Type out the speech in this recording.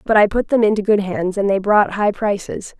But I put them into good hands, and they brought high prices.